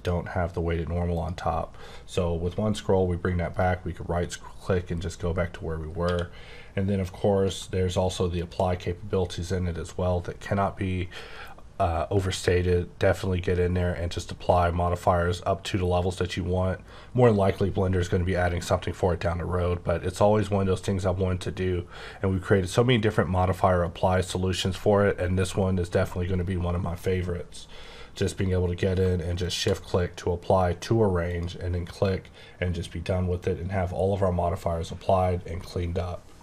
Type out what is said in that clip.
don't have the weighted normal on top. So with one scroll, we bring that back. We could right click and just go back to where we were. And then of course there's also the apply capabilities in it as well that cannot be overstated. Definitely get in there and just apply modifiers up to the levels that you want. More than likely Blender is going to be adding something for it down the road, but it's always one of those things I've wanted to do, and we've created so many different modifier apply solutions for it, and this one is definitely going to be one of my favorites. Just being able to get in and just shift click to apply to a range and then click and just be done with it and have all of our modifiers applied and cleaned up.